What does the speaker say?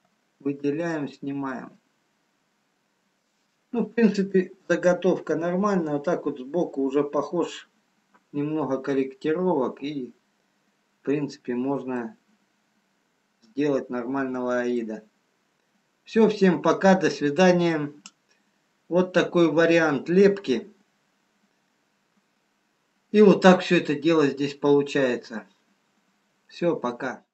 выделяем, снимаем. Ну, в принципе, заготовка нормальная. Вот так вот сбоку уже похож, немного корректировок, и в принципе можно сделать нормального аида. Все, всем пока, до свидания. Вот такой вариант лепки. И вот так все это дело здесь получается. Все, пока.